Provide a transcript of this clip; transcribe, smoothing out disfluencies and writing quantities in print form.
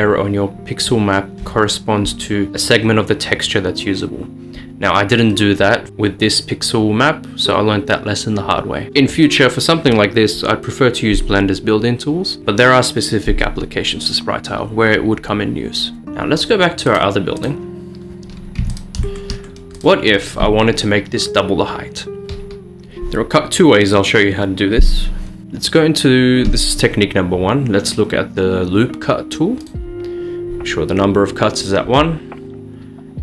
on your pixel map corresponds to a segment of the texture that's usable. Now, I didn't do that with this pixel map, so I learned that lesson the hard way. In future, for something like this, I'd prefer to use Blender's built-in tools, but there are specific applications for Sprite Tile where it would come in use. Now, let's go back to our other building. What if I wanted to make this double the height? There are two ways I'll show you how to do this. Let's go into, this is technique number 1. Let's look at the loop cut tool. Make sure the number of cuts is at 1.